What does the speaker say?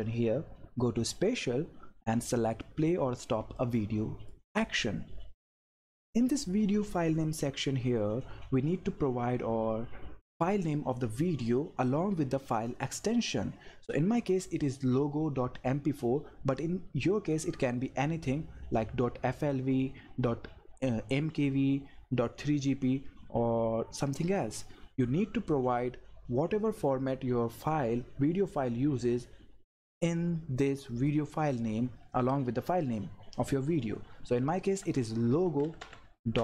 Here, go to Spatial and select Play or Stop a Video Action. In this video file name section here, we need to provide our file name of the video along with the file extension. So in my case it is logo.mp4, but in your case it can be anything like .flv, .mkv, .3gp or something else. You need to provide whatever format your video file uses in this video file name along with the file name of your video. So in my case it is logo.mp4.